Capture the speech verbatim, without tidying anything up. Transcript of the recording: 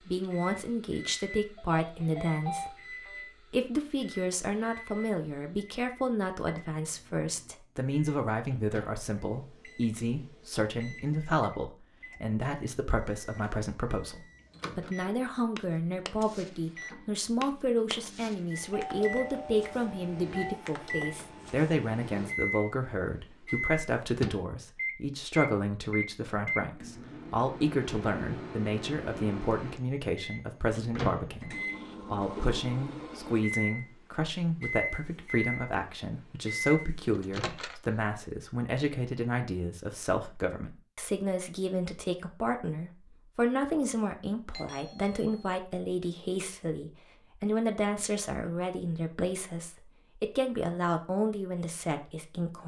being once engaged to take part in the dance. If the figures are not familiar, be careful not to advance first. The means of arriving thither are simple, easy, certain, and infallible, and that is the purpose of my present proposal. But neither hunger, nor poverty, nor small ferocious enemies were able to take from him the beautiful face. There they ran against the vulgar herd, who pressed up to the doors, each struggling to reach the front ranks, all eager to learn the nature of the important communication of President Barbicane, all pushing, squeezing, crushing with that perfect freedom of action which is so peculiar to the masses when educated in ideas of self-government. A signal is given to take a partner, for nothing is more impolite than to invite a lady hastily, and when the dancers are already in their places, it can be allowed only when the set is incomplete.